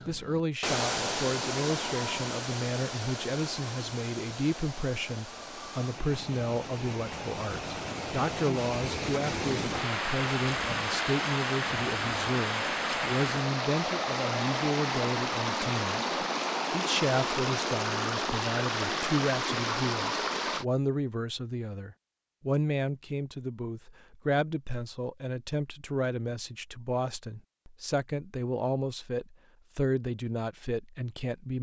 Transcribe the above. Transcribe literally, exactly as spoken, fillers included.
This early shot affords an illustration of the manner in which Edison has made a deep impression on the personnel of the electrical arts. Doctor Laws, who afterward became president of the State University of Missouri, was an inventor of unusual ability and attainment. Each shaft with its dial was provided with two ratcheted wheels, one the reverse of the other. One man came to the booth, grabbed a pencil, and attempted to write a message to Boston. Second, they will almost fit. Third, they do not fit and can't be